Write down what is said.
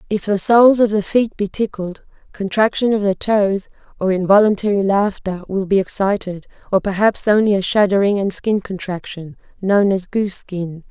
If the soles of the feet be tickled, contraction of the toes or involuntary laughter will be excited, or perhaps only a shuddering and skin contraction, known as goose skin.